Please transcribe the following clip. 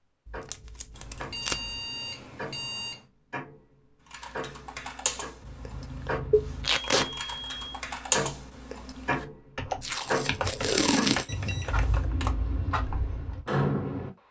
(no speech)